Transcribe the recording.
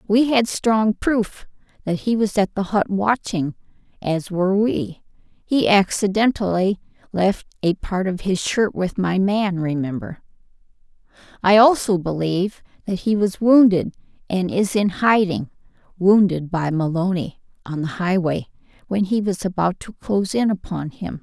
We had strong proof that he was at the hut watching, as were we. He accidentally left a part of his shirt with my man, remember. I also believe that he was wounded and is in hiding, wounded by Maloney on the highway when he was about to close in upon him.